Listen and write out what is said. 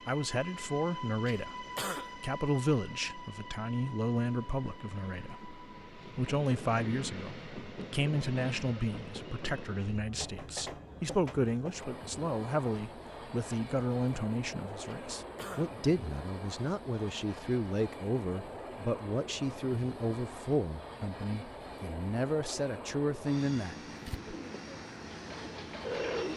I was headed for Nareda, capital village of the tiny lowland republic of Nareda, which only 5 years ago came into national being as a protectorate of the United States. He spoke good English, but slow, heavily, with the guttural intonation of his race. What did matter was not whether she threw Lake over, but what she threw him over for. Company, you never said a truer thing than that.